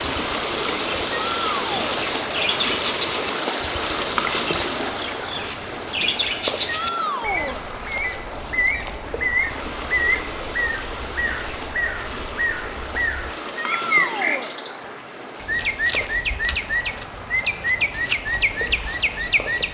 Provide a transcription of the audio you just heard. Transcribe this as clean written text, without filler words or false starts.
(no speech)